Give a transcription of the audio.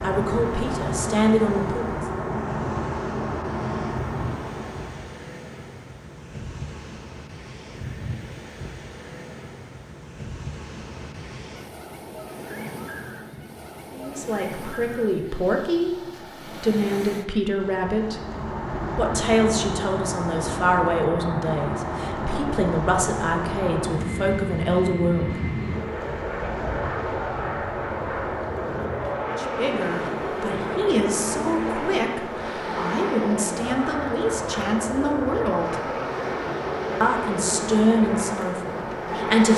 I recall Peter standing on the pools. Things like Prickly Porky? Demanded Peter Rabbit. What tales she told us on those faraway autumn days, peopling the russet arcades with folk of an elder world. Much bigger, but he is so quick, I wouldn't stand the least chance in the world. Dark and stern and sorrowful, and to